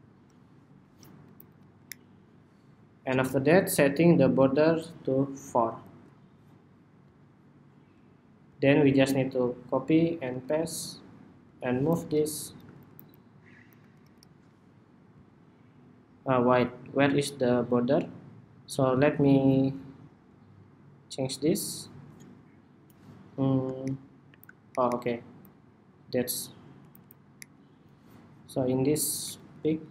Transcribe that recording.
And after that, setting the border to 4. Then we just need to copy and paste and move this white. Where is the border? So let me change this. Okay, that's so in this pic